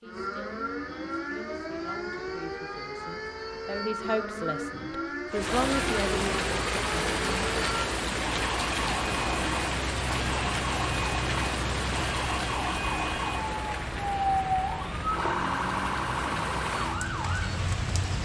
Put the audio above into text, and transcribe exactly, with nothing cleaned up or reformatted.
Though his hopes lessened, for as long as he had